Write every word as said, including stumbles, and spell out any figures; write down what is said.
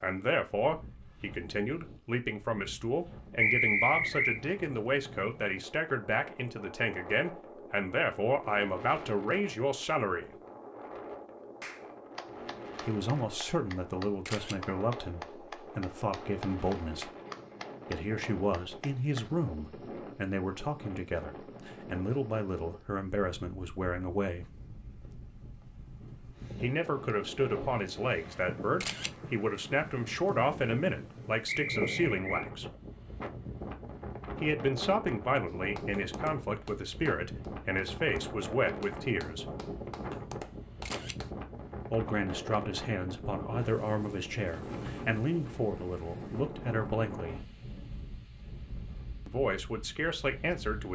And therefore," he continued, leaping from his stool, and giving Bob such a dig in the waistcoat that he staggered back into the tank again, "and therefore I am about to raise your salary." He was almost certain that the little dressmaker loved him, and the thought gave him boldness. Yet here she was, in his room, and they were talking together, and little by little her embarrassment was wearing away. He never could have stood upon his legs, that bird. He would have snapped them short off in a minute, like sticks of sealing wax. He had been sobbing violently in his conflict with the spirit, and his face was wet with tears. Old Grannis dropped his hands upon either arm of his chair, and leaning forward a little, looked at her blankly. Voice would scarcely answer to